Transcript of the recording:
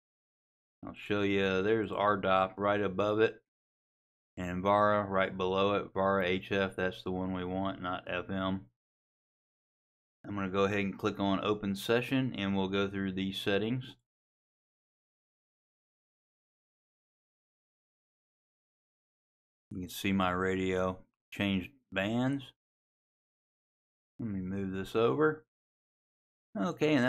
I'll show you. There's RDOF right above it, and VARA right below it. VARA HF, that's the one we want, not FM. I'm going to go ahead and click on Open Session, and we'll go through these settings. You can see my radio changed bands. Let me move this over. Okay, and